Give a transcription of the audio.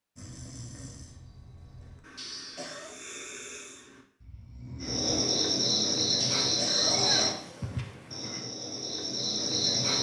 (no speech)